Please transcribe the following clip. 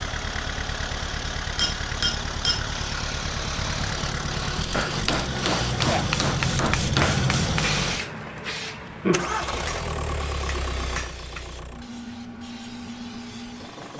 (no speech)